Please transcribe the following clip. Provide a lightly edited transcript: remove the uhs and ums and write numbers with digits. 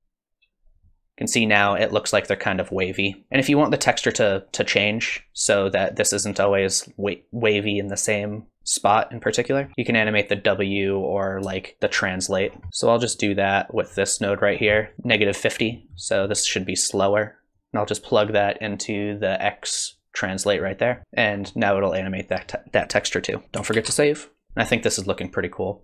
You can see now it looks like they're kind of wavy. And if you want the texture to change so that this isn't always wavy in the same spot in particular, you can animate the W or like the translate. So I'll just do that with this node right here, -50. So this should be slower. And I'll just plug that into the X translate right there. And now it'll animate that texture too. Don't forget to save. I think this is looking pretty cool.